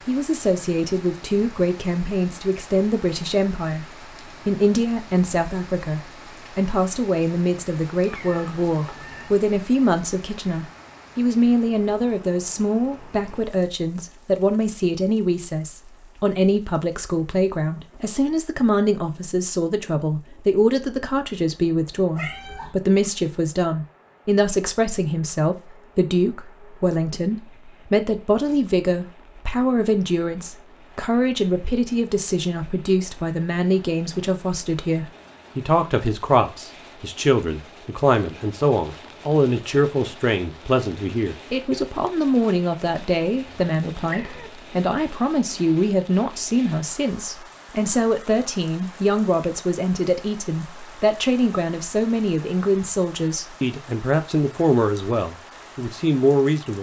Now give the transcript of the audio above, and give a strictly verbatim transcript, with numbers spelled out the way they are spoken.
He was associated with two great campaigns to extend the British Empire, in India and South Africa, and passed away in the midst of the Great World War, within a few months of Kitchener. He was merely another of those small, backward urchins that one may see at any recess, on any public school playground. As soon as the commanding officers saw the trouble, they ordered that the cartridges be withdrawn, but the mischief was done. In thus expressing himself, the Duke, Wellington, meant that bodily vigor, power of endurance, courage and rapidity of decision are produced by the manly games which are fostered here. He talked of his crops, his children, the climate, and so on, all in a cheerful strain, pleasant to hear. "It was upon the morning of that day," the man replied, "and I promise you we have not seen her since." And so at thirteen, young Roberts was entered at Eton, that training ground of so many of England's soldiers. And perhaps in the former as well, it would seem more reasonable